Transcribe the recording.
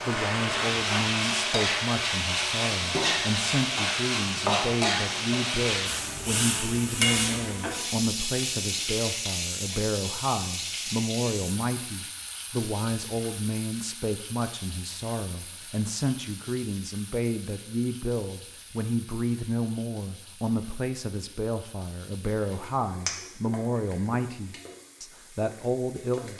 The wise old man spoke much in his sorrow, and sent you greetings and bade that ye build, when he breathed no more, on the place of his balefire a barrow high, memorial mighty. The wise old man spake much in his sorrow, and sent you greetings and bade that ye build, when he breathed no more, on the place of his balefire a barrow high, memorial mighty. That old ill